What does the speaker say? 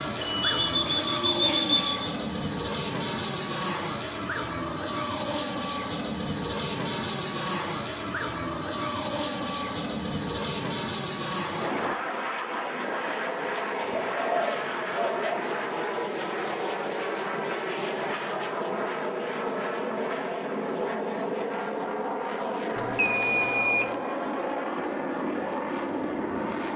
(no speech)